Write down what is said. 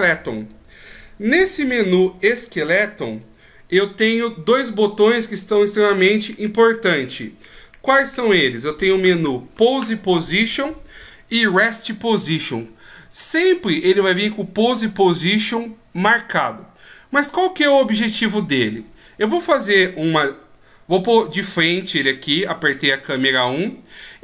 Skeleton. Nesse menu Skeleton, eu tenho dois botões que estão extremamente importantes. Quais são eles? Eu tenho o menu Pose Position e Rest Position. Sempre ele vai vir com Pose Position marcado. Mas qual que é o objetivo dele? Eu vou fazer vou pôr de frente ele aqui, apertei a câmera 1.